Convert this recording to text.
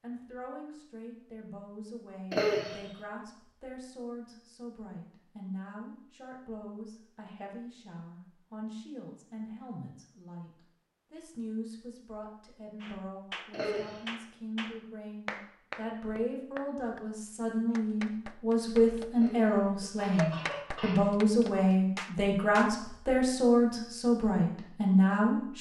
and throwing straight their bows away, they grasped their swords so bright, and now sharp blows a heavy shower on shields and helmets light. This news was brought to Edinburgh, where Scotland's king did reign, that brave Earl Douglas suddenly was with an arrow slain. The bows away, they grasped their swords so bright, and now